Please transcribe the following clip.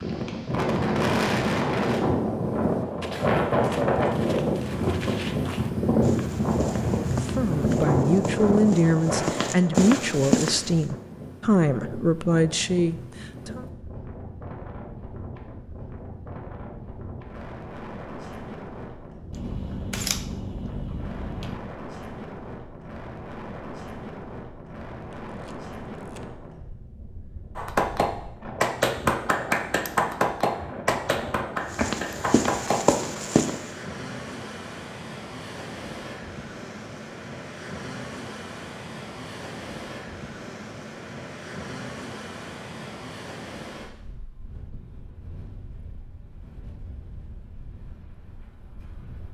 Affirmed by mutual endearments and mutual esteem. Time, replied she.